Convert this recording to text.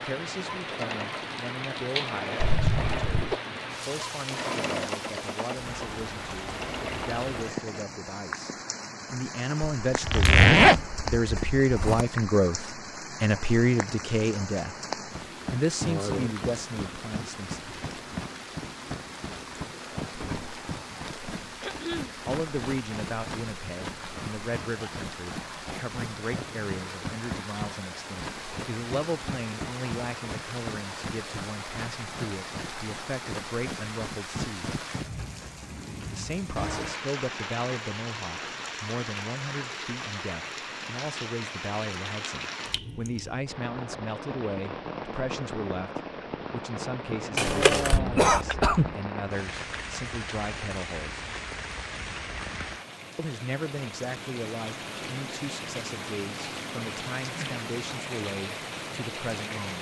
Terraces return, running uphill higher and stronger, corresponding to the levels that the water must have risen to if the valley was filled up with ice. In the animal and vegetable world, there is a period of life and growth, and a period of decay and death. And this seems to be the destiny of plants themselves. All of the region about Winnipeg and the Red River country, covering great areas of hundreds of miles in extent, is a level plain only lacking the coloring to give to one passing through it the effect of a great unruffled sea. The same process filled up the valley of the Mohawk more than 100 feet in depth, and also raised the valley of the Hudson. When these ice mountains melted away, depressions were left, which in some cases had ice, and in others simply dry kettle holes. The world has never been exactly alike in 2 successive days from the time its foundations were laid to the present moment.